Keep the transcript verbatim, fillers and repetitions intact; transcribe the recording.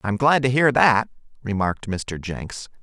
"I'm glad to hear that," remarked Mister Jenks.